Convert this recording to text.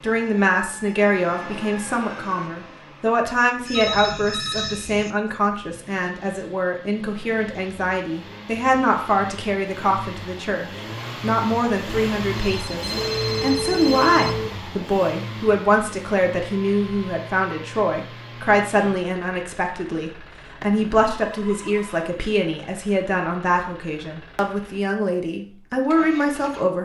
During the Mass, Snegiryov became somewhat calmer, though at times he had outbursts of the same unconscious and, as it were, incoherent anxiety. They had not far to carry the coffin to the church, not more than 300 paces. "And so do I," the boy, who had once declared that he knew who had founded Troy, cried suddenly and unexpectedly, and he blushed up to his ears like a peony, as he had done on that occasion. With the young lady, I worried myself over